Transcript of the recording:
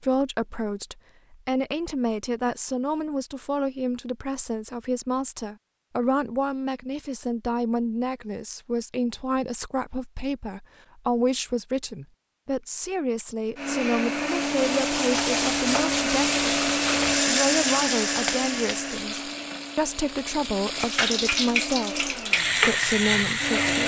George approached, and intimated that Sir Norman was to follow him to the presence of his master. Around one magnificent diamond necklace was entwined a scrap of paper, on which was written: "But seriously, Sir Norman, I'm afraid your case is of the most desperate. Royal rivals are dangerous things. Just take the trouble of editing myself," said Sir Norman shortly.